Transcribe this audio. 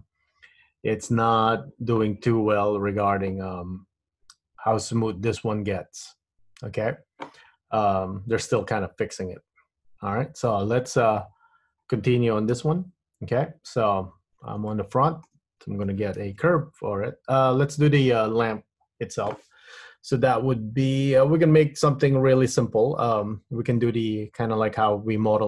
it's not doing too well regarding how smooth this one gets. Okay, they're still kind of fixing it. All right, so let's continue on this one. Okay, so I'm on the front. So I'm going to get a curve for it. Let's do the lamp itself. So that would be, we can make something really simple. We can do the kind of like how we model